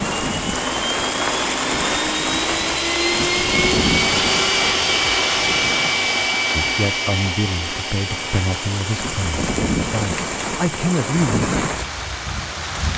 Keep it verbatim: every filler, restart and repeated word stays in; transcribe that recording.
Yet unwilling to pay the penalty of his crime. I, I cannot leave you.